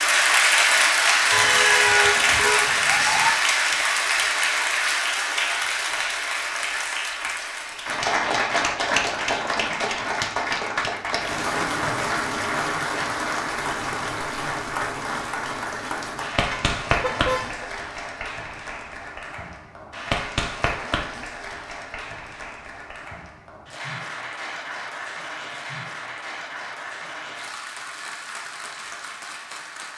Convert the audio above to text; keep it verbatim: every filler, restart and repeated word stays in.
(no speech)